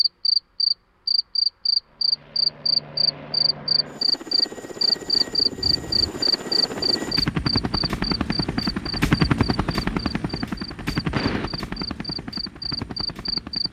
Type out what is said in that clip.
(no speech)